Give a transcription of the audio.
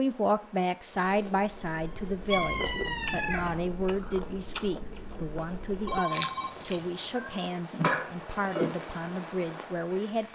We walked back side by side to the village, but not a word did we speak, the one to the other, till we shook hands and parted upon the bridge where we had